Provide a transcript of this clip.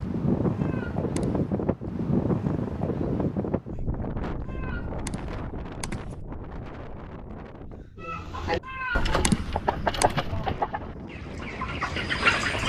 (no speech)